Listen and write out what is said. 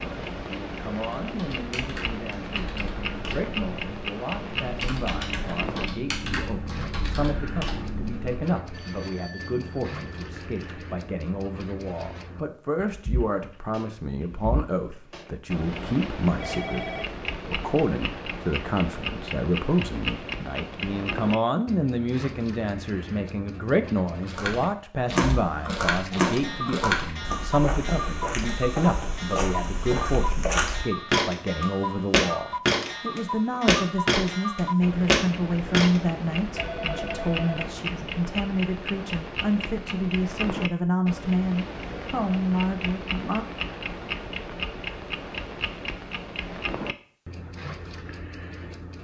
Come on, brake mode will lock passing by while the gate is open. Some of the customers will be taken up, but we have the good fortune to escape by getting over the wall. But first you are to promise me upon oath that you will keep my secret according to the confidence I repose in you. Night being come on, and the music and dancers making a great noise, the watch passing by caused the gate to be opened. Some of the company to be taken up, but we had the good fortune to escape by getting over the wall. It was the knowledge of this business that made her slip away from me that night, when she told me that she was a contaminated creature, unfit to be the associate of an honest man. Oh, Margaret,